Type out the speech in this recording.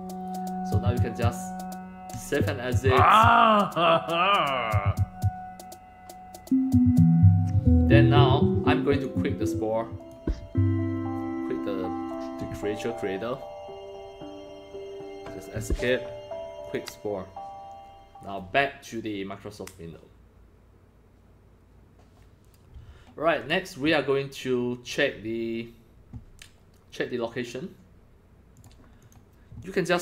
So now you can just save and exit. Then now I'm going to click the spore, click the creature creator, just escape, click spore. Now back to the Microsoft window. Right, next we are going to check the location. You can just